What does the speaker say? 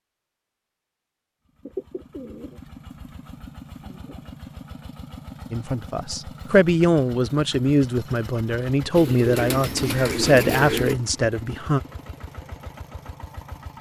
in front of us. Crébillon was much amused with my blunder, and he told me that I ought to have said after instead of behind.